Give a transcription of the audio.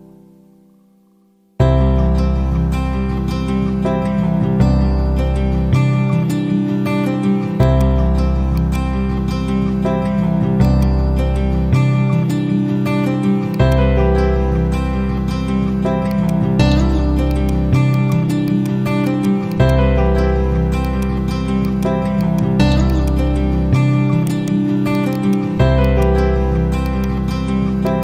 (no speech)